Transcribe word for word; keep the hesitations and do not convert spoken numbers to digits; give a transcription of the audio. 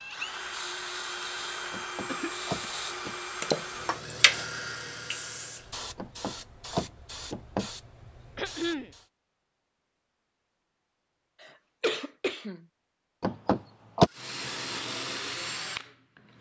(no speech)